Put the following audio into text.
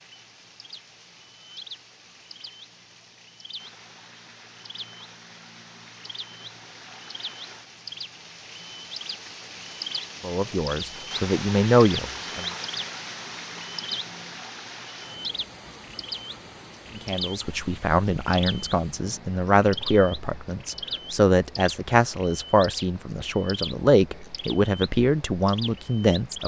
Of yours, so that you may know you. Candles which we found in iron sconces in the rather queer apartments, so that as the castle is far seen from the shores of the lake, it would have appeared to one looking thence